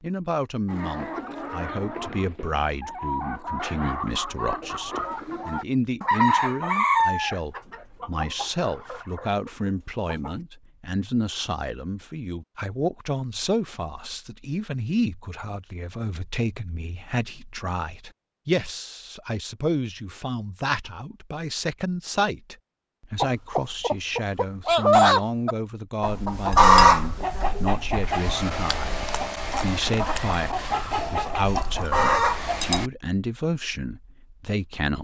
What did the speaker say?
"In about a month I hope to be a bridegroom," continued Mr. Rochester, "and in the interim I shall myself look out for employment and an asylum for you." I walked on so fast that even he could hardly have overtaken me had he tried. "Yes, I suppose you found that out by second sight." As I crossed his shadow, thrown long over the garden by the moon, not yet risen high, he said quietly, without turning, "Attitude and devotion, they cannot